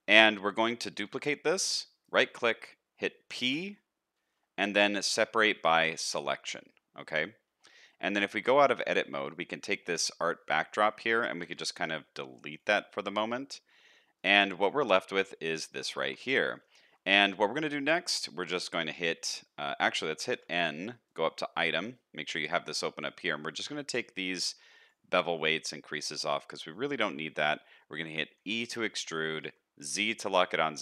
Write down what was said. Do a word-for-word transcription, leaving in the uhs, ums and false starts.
And we're going to duplicate this, right click, hit P, and then separate by selection, okay? And then if we go out of edit mode, we can take this art backdrop here and we can just kind of delete that for the moment. And what we're left with is this right here. And what we're going to do next, we're just going to hit, uh, actually let's hit N, go up to item, make sure you have this open up here. And we're just going to take these bevel weights and creases off because we really don't need that. We're going to hit E to extrude, Z to lock it on